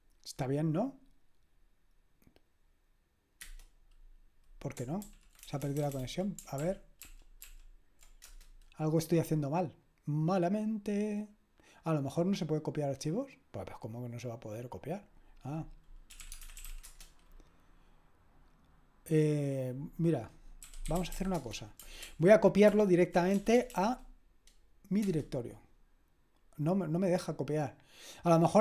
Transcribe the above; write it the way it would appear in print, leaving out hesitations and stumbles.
Está bien, ¿no? ¿Por qué no? Se ha perdido la conexión. A ver. Algo estoy haciendo mal. Malamente. A lo mejor no se puede copiar archivos. Pues ¿cómo que no se va a poder copiar? Ah. Mira. Vamos a hacer una cosa. Voy a copiarlo directamente a mi directorio. No me deja copiar. A lo mejor